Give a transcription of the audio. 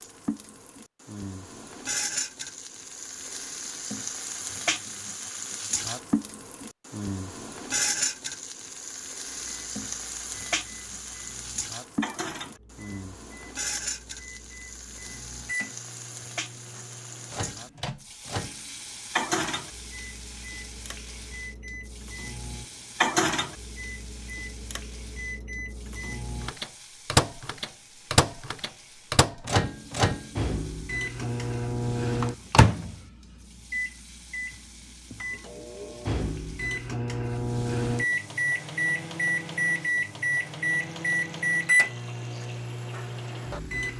(no speech)